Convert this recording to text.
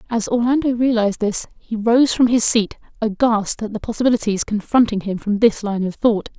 As Orlando realised this, he rose from his seat, aghast at the possibilities confronting him from this line of thought.